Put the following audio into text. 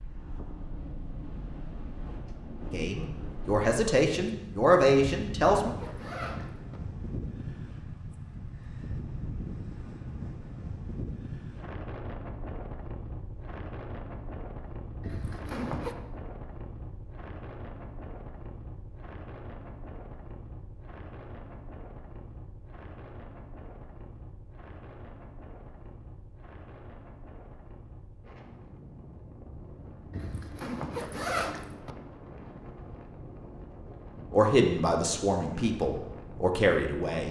Gabe, your hesitation, your evasion tells me... or hidden by the swarming people, or carried away.